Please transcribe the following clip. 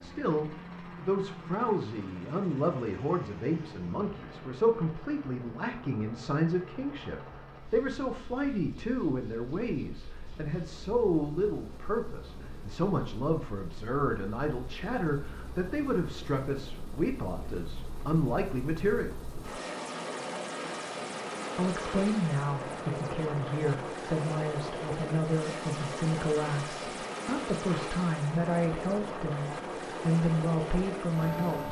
Still, those frowsy, unlovely hordes of apes and monkeys were so completely lacking in signs of kingship. They were so flighty, too, in their ways, and had so little purpose, and so much love for absurd and idle chatter, that they would have struck us, we thought, as unlikely material. I'll explain now, if you care to hear, said Myers with another of the cynical laughs. Not the first time that I had helped them, and been well paid for my help.